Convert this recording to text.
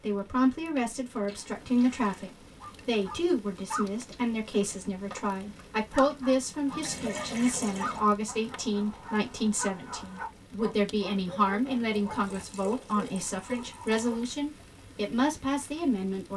They were promptly arrested for obstructing the traffic. They, too, were dismissed, and their cases never tried. I quote this from his speech in the Senate, August 18, 1917. Would there be any harm in letting Congress vote on a suffrage resolution? It must pass the amendment or